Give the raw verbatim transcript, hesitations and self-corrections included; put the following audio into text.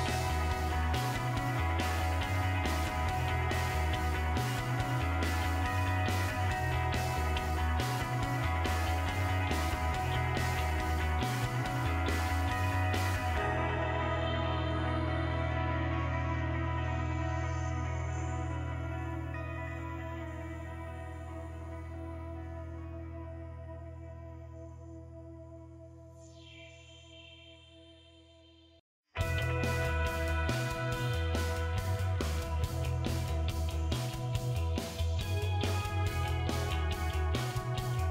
(no speech)